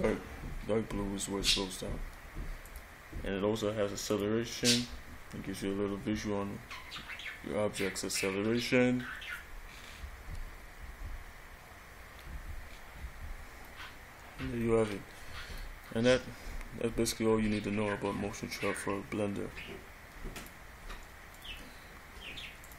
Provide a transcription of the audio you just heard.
Dark blue is where it slows down. And it also has acceleration. It gives you a little visual on your object's acceleration. And there you have it. And that's basically all you need to know about motion chart for a Blender.